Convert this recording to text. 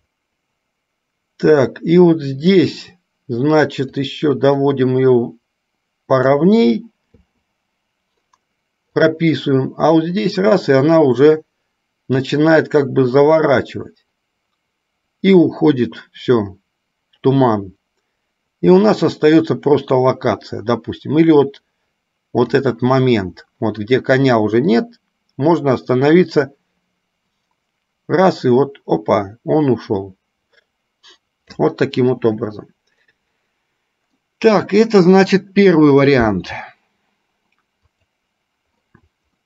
Так, и вот здесь, значит, еще доводим ее поровней. Прописываем. А вот здесь раз, и она уже начинает как бы заворачивать. И уходит все в туман. И у нас остается просто локация, допустим. Или вот этот момент, вот где коня уже нет, можно остановиться. Раз, и вот, опа, он ушел. Вот таким вот образом. Так, это значит первый вариант.